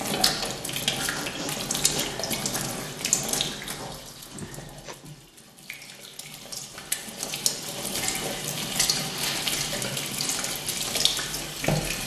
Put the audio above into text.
(no speech)